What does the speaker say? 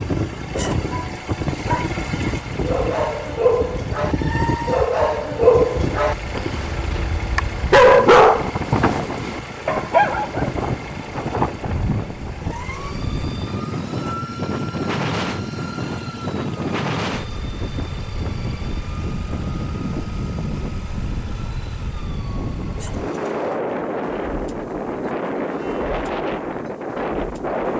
(no speech)